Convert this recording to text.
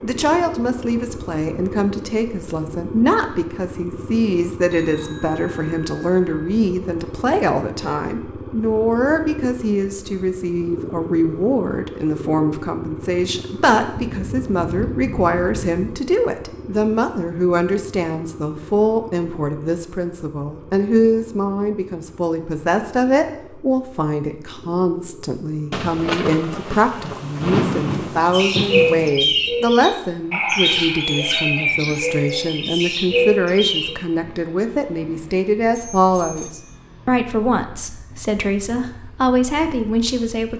The child must leave his play and come to take his lesson, not because he sees that it is better for him to learn to read than to play all the time, nor because he is to receive a reward in the form of compensation, but because his mother requires him to do it. The mother who understands the full import of this principle, and whose mind becomes fully possessed of it, will find it constantly coming into practical use in 1,000 ways. The lesson which we deduce from this illustration and the considerations connected with it may be stated as follows. "Right for once," said Teresa, always happy when she was able